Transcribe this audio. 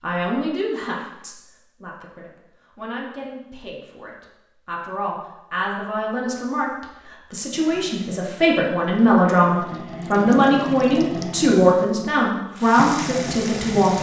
"I only do that," laughed the Critic, "when I'm getting paid for it. After all, as the Violinist remarked, the situation is a favourite one in melodrama. From the money coining, 2 orphans down, round trip ticket to Walden.